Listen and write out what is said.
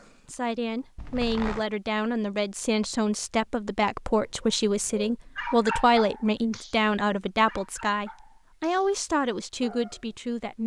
sighed Anne, laying the letter down on the red sandstone step of the back porch where she was sitting, while the twilight rained down out of a dappled sky. I always thought it was too good to be true that